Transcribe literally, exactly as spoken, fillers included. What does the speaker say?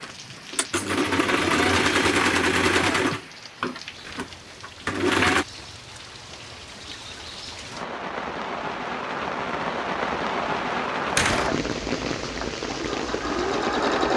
(no speech)